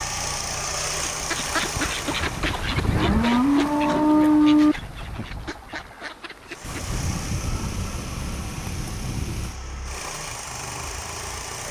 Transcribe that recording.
(no speech)